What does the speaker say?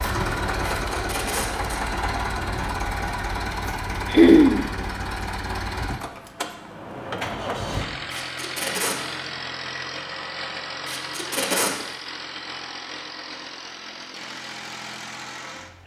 (no speech)